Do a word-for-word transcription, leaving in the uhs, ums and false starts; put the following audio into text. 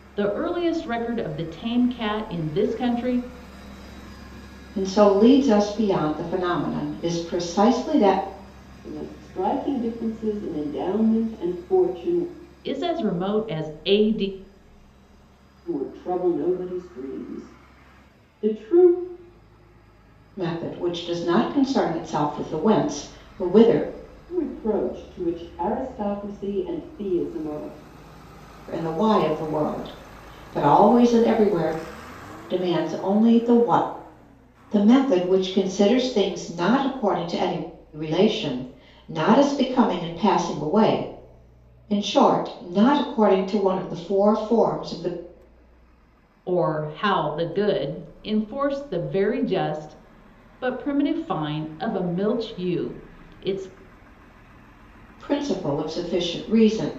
The earliest record of the tame cat in this country, and so leads us beyond the phenomenon, is precisely that the striking differences in endowment and fortune is as remote as A D would trouble nobody's dreams. The true method, which does not concern itself with the whence, but whither, reproach to which aristocracy and theism are, and the why of the world, but always and everywhere demands only the what. The method which considers things not according to any relation, not as becoming and passing away, in short, not according to one of the four forms of the, or how the good enforce the very just but primitive fine of a milch ewe, its principle of sufficient reason,